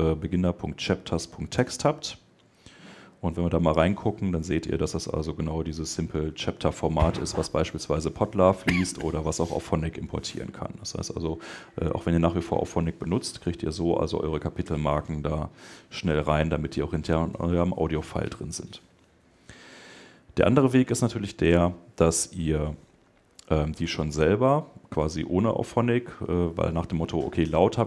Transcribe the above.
beginner.chapters.text habt. Und wenn wir da mal reingucken, dann seht ihr, dass das also genau dieses Simple Chapter Format ist, was beispielsweise Podlove liest oder was auch Auphonic importieren kann. Das heißt also, auch wenn ihr nach wie vor Auphonic benutzt, kriegt ihr so also eure Kapitelmarken da schnell rein, damit die auch hinterher in eurem Audio-File drin sind. Der andere Weg ist natürlich der, dass ihr die schon selber, quasi ohne Auphonic, weil nach dem Motto, okay, laut habe